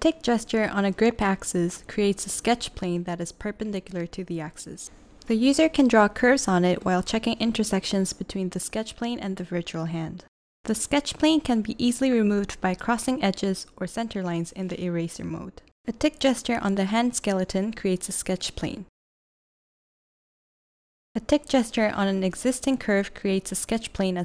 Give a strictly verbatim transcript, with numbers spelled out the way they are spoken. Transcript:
Tick gesture on a grip axis creates a sketch plane that is perpendicular to the axis. The user can draw curves on it while checking intersections between the sketch plane and the virtual hand. The sketch plane can be easily removed by crossing edges or center lines in the eraser mode. A tick gesture on the hand skeleton creates a sketch plane. A tick gesture on an existing curve creates a sketch plane as